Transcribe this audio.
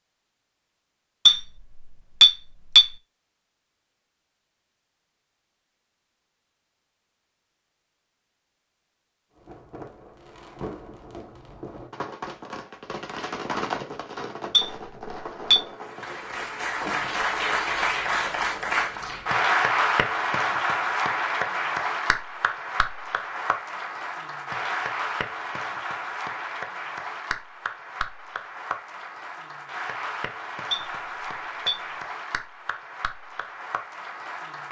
(no speech)